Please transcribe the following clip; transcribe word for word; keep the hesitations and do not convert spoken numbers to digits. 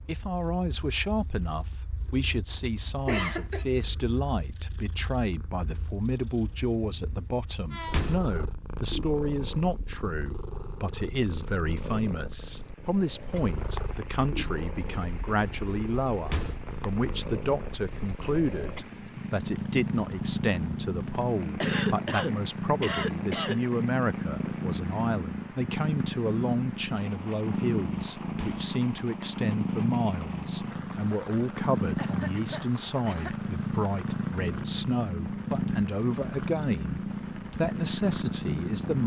If our eyes were sharp enough, we should see signs of fierce delight betrayed by the formidable jaws at the bottom. No, the story is not true, but it is very famous. From this point, the country became gradually lower, from which the doctor concluded that it did not extend to the pole, but that most probably this new America was an island. They came to a long chain of low hills, which seemed to extend for miles, and were all covered on the eastern side with bright red snow. But and over again, that necessity is the